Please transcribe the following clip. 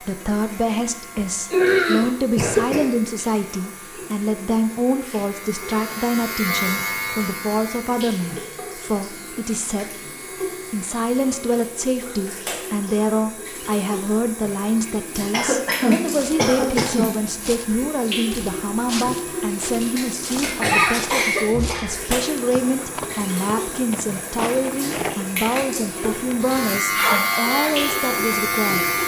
The third behest is, learn to be silent in society and let thine own faults distract thine attention from the faults of other men. For it is said, in silence dwelleth safety, and thereon I have heard the lines that tells, when the Wazir bade his servants take Nur al-Din to the hammam bath and send him a suit of the best of his own, a special raiment, and napkins and towelry, and bowls and perfume burners, and all else that was required.